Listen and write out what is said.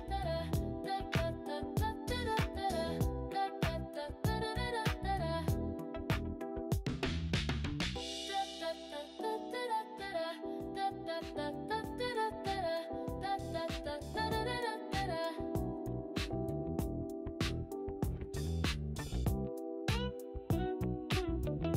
(no speech)